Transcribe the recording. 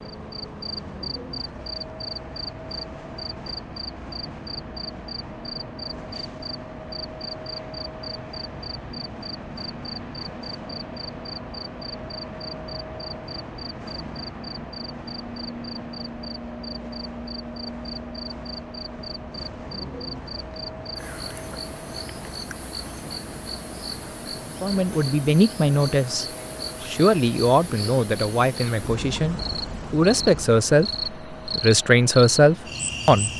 Would be beneath my notice. Surely you ought to know that a wife in my position, who respects herself, restrains herself, on